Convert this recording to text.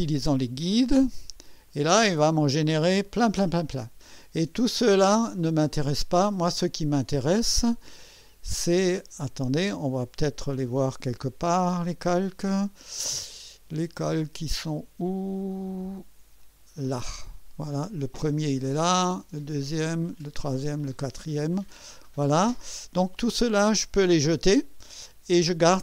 utilisant les guides. Et là, il va m'en générer plein. Et tout cela ne m'intéresse pas. Moi, ce qui m'intéresse, c'est... Attendez, on va peut-être les voir quelque part, les calques. Les calques qui sont où? Là. Voilà, le premier, il est là. Le deuxième, le troisième, le quatrième. Voilà. Donc, tout cela, je peux les jeter. Et je garde